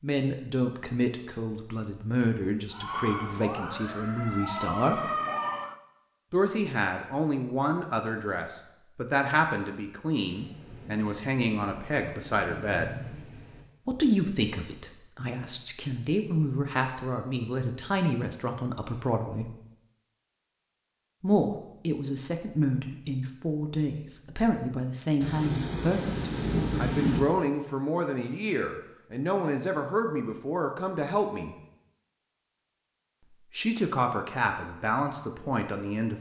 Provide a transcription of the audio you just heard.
Men don't commit cold-blooded murder just to create a vacancy for a movie star. Dorothy had only one other dress, but that happened to be clean and was hanging on a peg beside her bed. "What do you think of it?" I asked Kennedy when we were half through our meal at a tiny restaurant on Upper Broadway. More, it was a second murder in 4 days, apparently by the same hand as the first. "I've been groaning for more than a year, and no one has ever heard me before or come to help me." She took off her cap and balanced the point on the end of